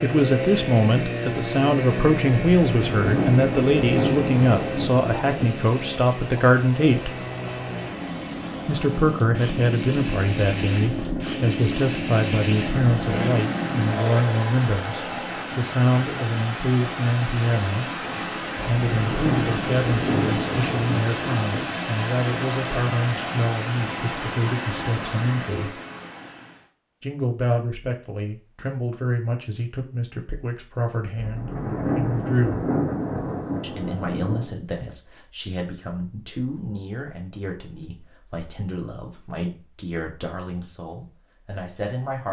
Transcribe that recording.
It was at this moment that the sound of approaching wheels was heard, and that the ladies, looking up, saw a hackney coach stop at the garden gate. Mr. Perker had had a dinner party that day, as was testified by the appearance of lights in the drawing-room windows, the sound of an improved grand piano, and of innumerable cabin crews issuing therefrom, and a rather overpowering smell of meat which pervaded the steps and entry. Jingle bowed respectfully, trembled very much as he took Mr. Pickwick's proffered hand, and withdrew. In my illness at Venice, she had become too near and dear to me, my tender love, my dear darling soul, and I said in my heart